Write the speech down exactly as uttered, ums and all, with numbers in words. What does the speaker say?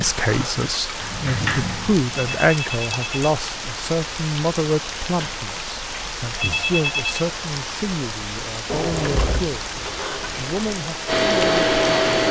cases, if the foot and ankle have lost a certain moderate plumpness and assumed a certain sinewy or boneless growth, the woman has